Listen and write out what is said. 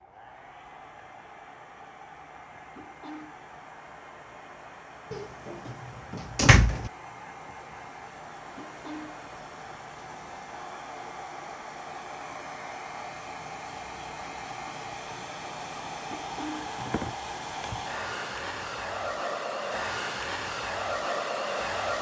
(no speech)